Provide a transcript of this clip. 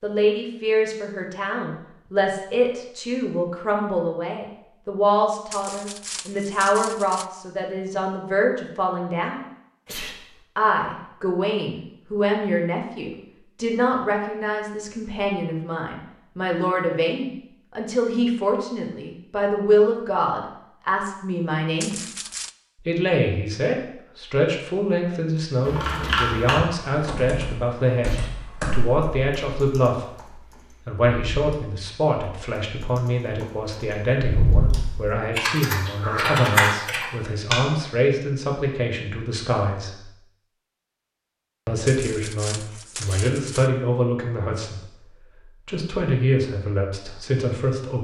The lady fears for her town, lest it, too, will crumble away. The walls totter, and the tower rocks so that it is on the verge of falling down. I, Gawain, who am your nephew, did not recognize this companion of mine, my Lord Yvain, until he fortunately, by the will of God, asked me my name. It lay, he said, stretched full length in the snow, with the arms outstretched above the head, toward the edge of the bluff. And when he showed me the spot, it flashed upon me that it was the identical one where I had seen him on that other night, with his arms raised in supplication to the skies. I sit here tonight, in my little study overlooking the Hudson. Just 20 years have elapsed since I first opened